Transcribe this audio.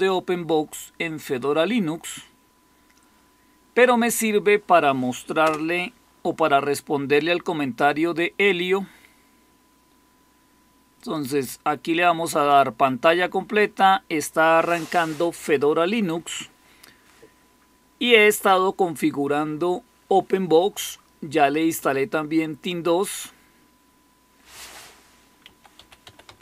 de OpenBox en Fedora Linux, pero me sirve para mostrarle o para responderle al comentario de Helio. Entonces aquí le vamos a dar pantalla completa, está arrancando Fedora Linux y he estado configurando OpenBox, ya le instalé también Team2.